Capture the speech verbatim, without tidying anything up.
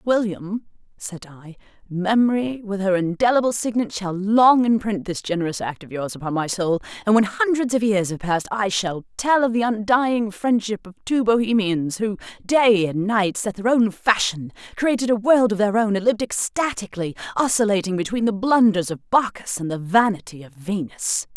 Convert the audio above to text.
"William," said I, "memory, with her indelible signet, shall long imprint this generous act of yours upon my soul, and when hundreds of years have passed, I shall tell of the undying friendship of two bohemians who, day and night, set their own fashion, created a world of their own, and lived ecstatically, oscillating between the blunders of Bacchus and the vanity of Venus."